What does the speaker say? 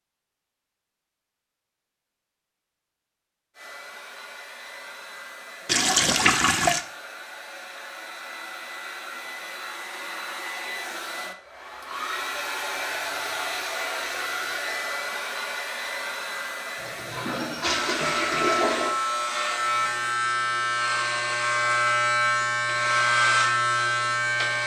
(no speech)